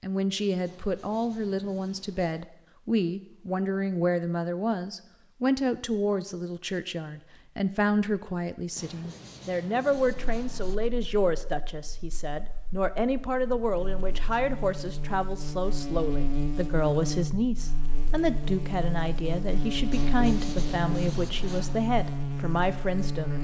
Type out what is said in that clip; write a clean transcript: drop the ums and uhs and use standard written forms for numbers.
And when she had put all her little ones to bed, we, wondering where the mother was, went out towards the little churchyard, and found her quietly sitting. "There never were trains so late as yours, Duchess," he said, "nor any part of the world in which hired horses travel so slowly." The girl was his niece, and the Duke had an idea that he should be kind to the family of which he was the head. "For my friend's dinner,"